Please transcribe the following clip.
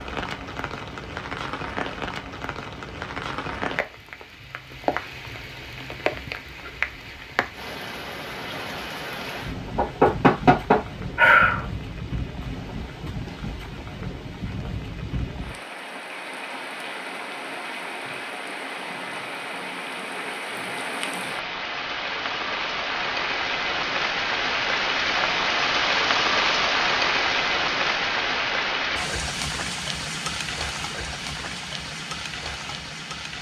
(no speech)